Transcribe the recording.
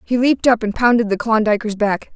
He leaped up and pounded the Klondiker's back.